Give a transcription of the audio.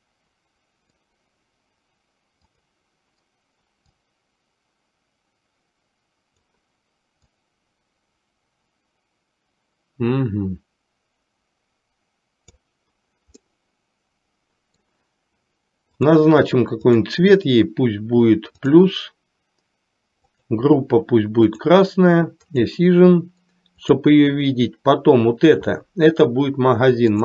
Назначим какой-нибудь цвет ей, пусть будет плюс. Группа пусть будет красная. Decision, чтобы ее видеть. Потом вот это будет магазин.